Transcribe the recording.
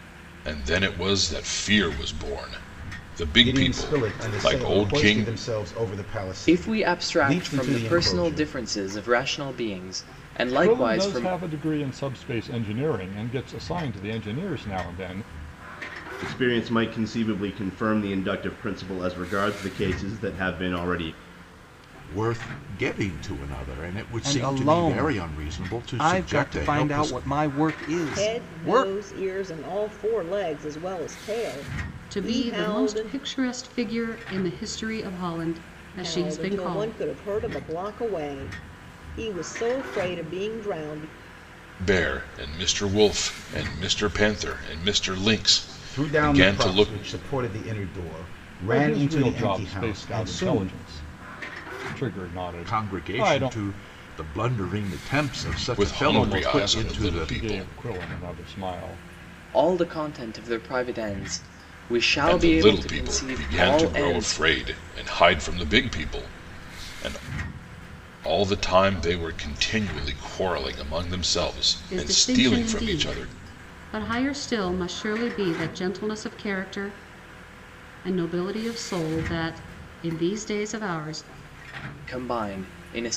And then it was that fear was born. The big people, like Old King, themselves over the palace. If we abstract from the personal differences of rational beings, and likewise from... have a degree in subspace engineering and gets assigned to the engineers now and then. Experience might conceivably confirm the inductive principle as regards the cases that have been already worth giving to another, and it would seem to be very unreasonable to I've got to find out what my work is. Head, nose, ears, and all 4 legs, as well as tail. To be the most picturesque figure in the history of Holland, as she has been called. One could have heard him a block away. He was so afraid of being drowned. Bear and Mr. Wolf and Mr. Panther and Mr. Lynx threw down the props which supported the inner door, ran into the empty house, and soon Trigger nodded. Congregation to the blundering attempts of such a fellow was put into the people. Quillen another smile. All the content of their private ends, we shall be able to conceive all ends. The little people began to grow afraid and hide from the big people, and all the time they were continually quarreling among themselves and stealing from each other. But higher still must surely be that gentleness of character and nobility of soul that, in these days of ours, combine in a